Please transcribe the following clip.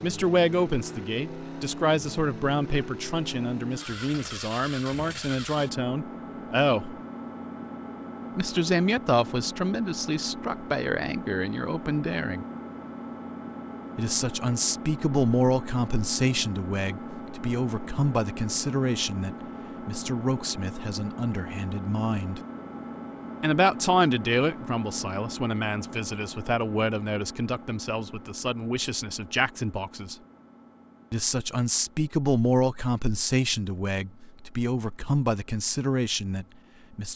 Mr. Wegg opens the gate, descries a sort of brown paper truncheon under Mr. Venus's arm, and remarks in a dry tone, "Oh." "Mr. Zamyotov was tremendously struck by your anger and your open daring." "It is such unspeakable moral compensation to Wegg to be overcome by the consideration that Mr. Rokesmith has an underhanded mind." "And about time to do it," grumbles Silas, when a man's visitors, without a word of notice, conduct themselves with the sudden viciousness of Jackson boxers. "It is such unspeakable moral compensation to Wegg to be overcome by the consideration that Mr.